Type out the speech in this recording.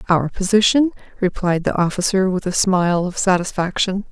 "Our position?" replied the officer with a smile of satisfaction.